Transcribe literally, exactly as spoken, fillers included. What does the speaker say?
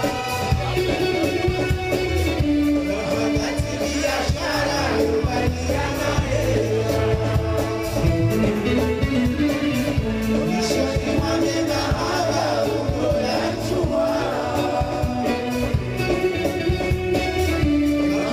(no speech)